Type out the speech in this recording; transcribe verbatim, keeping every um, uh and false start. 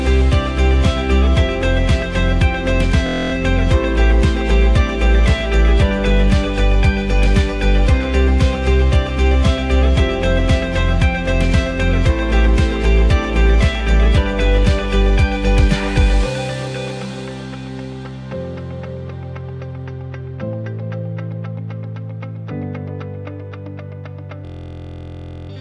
(no speech)